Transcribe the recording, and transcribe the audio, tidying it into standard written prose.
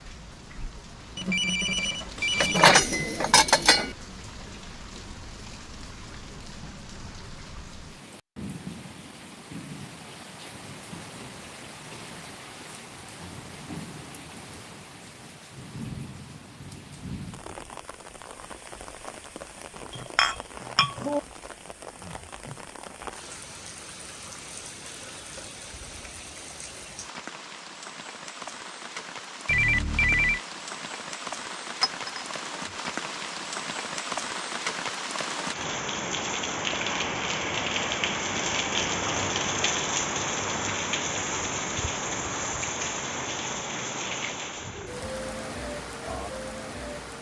(no speech)